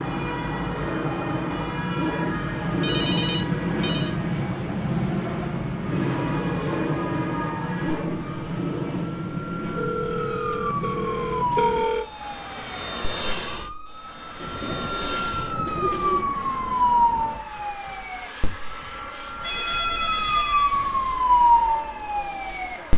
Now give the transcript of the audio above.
(no speech)